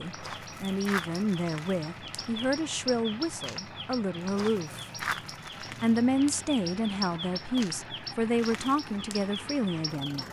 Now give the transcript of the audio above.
and even therewith he heard a shrill whistle a little aloof. And the men stayed and held their peace, for they were talking together freely again now.